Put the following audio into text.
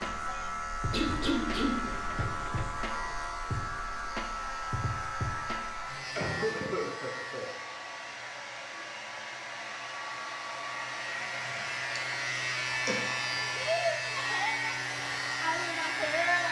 (no speech)